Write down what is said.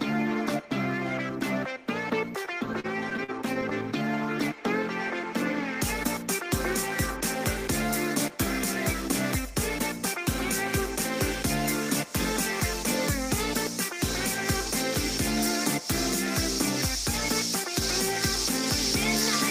(no speech)